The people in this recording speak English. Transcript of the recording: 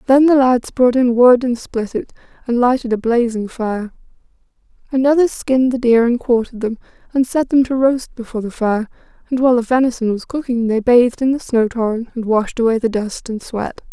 Then the lads brought in wood and split it, and lighted a blazing fire. And others skinned the deer and quartered them, and set them to roast before the fire, and while the venison was cooking they bathed in the snow-torrent and washed away the dust and sweat.